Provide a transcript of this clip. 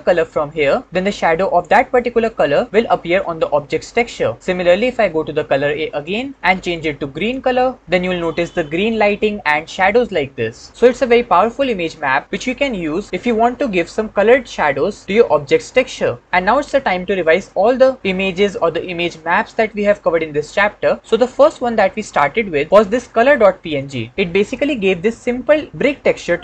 color from here, then the shadow of that particular color will appear on the object's texture. Similarly, if I go to the color A again and change it to green color, then you will notice the green lighting and shadows like this. So it's a very powerful image map which you can use if you want to give some colored shadows to your object's texture. And now it's the time to revise all the images or the image maps that we have covered in this chapter. So the first one that we started with was this color.png. It basically gave this simple brick texture